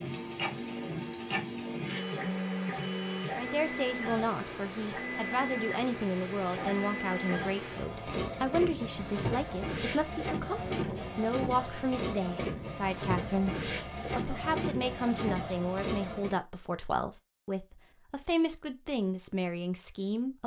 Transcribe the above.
I dare say he will not, for he had rather do anything in the world than walk out in a greatcoat. I wonder he should dislike it. It must be so comfortable. No walk for me today, sighed Catherine. But perhaps it may come to nothing, or it may hold up before 12. With a famous good thing, this marrying scheme.